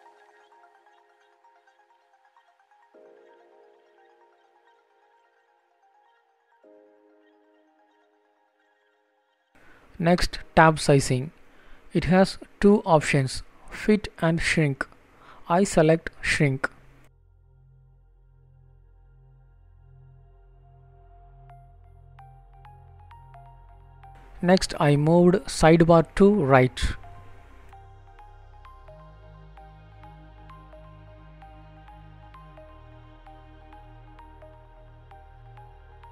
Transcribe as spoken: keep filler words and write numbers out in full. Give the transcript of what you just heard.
Next, tab sizing. It has two options, fit and shrink. I select shrink. Next, I moved sidebar to right.